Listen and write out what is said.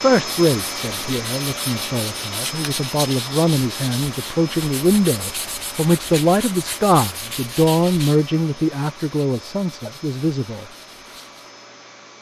"First rate," said Pierre, looking at Dólokhov, who with a bottle of rum in his hand was approaching the window from which the light of the sky, the dawn merging with the afterglow of sunset, was visible.